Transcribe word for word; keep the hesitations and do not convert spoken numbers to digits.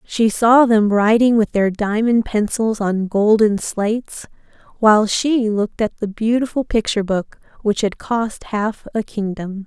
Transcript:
She saw them writing with their diamond pencils on golden slates, while she looked at the beautiful picture book which had cost half a kingdom.